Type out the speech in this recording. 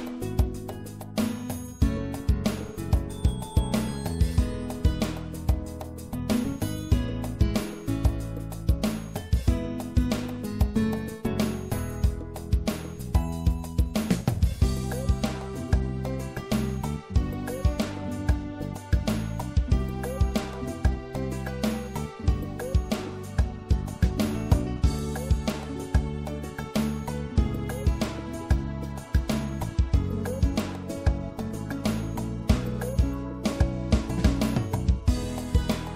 (no speech)